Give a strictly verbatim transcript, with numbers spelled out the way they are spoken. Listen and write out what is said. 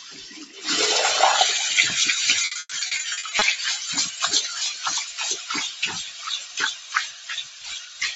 (no speech)